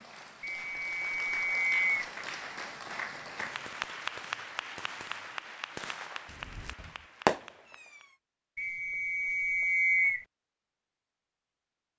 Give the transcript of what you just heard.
(no speech)